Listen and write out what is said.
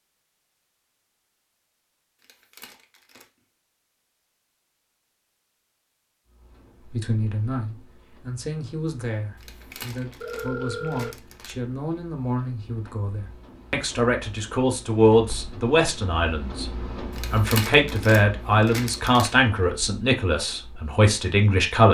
between 8 and 9, and saying he was there, and that what was more, she had known in the morning he would go there. Next directed his course towards the Western Islands, and from Cape de Verde Islands cast anchor at St. Nicholas and hoisted English colours.